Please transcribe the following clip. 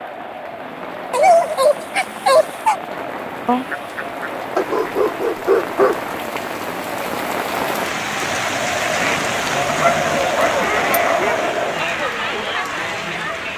(no speech)